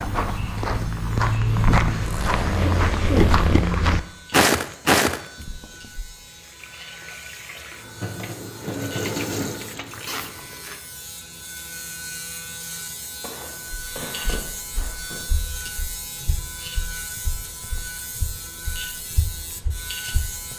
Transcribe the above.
(no speech)